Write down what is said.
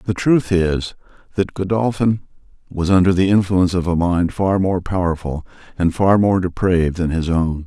The truth is that Godolphin was under the influence of a mind far more powerful and far more depraved than his own.